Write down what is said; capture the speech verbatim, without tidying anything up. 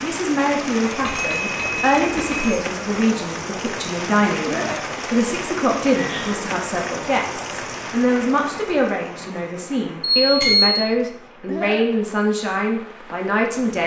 Missus Merrifield and Catherine early disappeared into the region of the kitchen and dining room, for the six o'clock dinner was to have several guests, and there was much to be arranged and overseen. Fields and meadows, in rain and sunshine, by night and day,